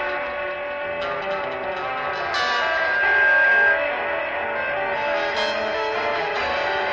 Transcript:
(no speech)